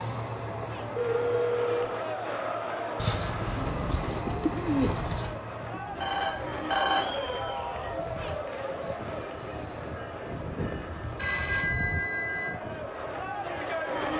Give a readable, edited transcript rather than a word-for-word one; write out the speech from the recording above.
(no speech)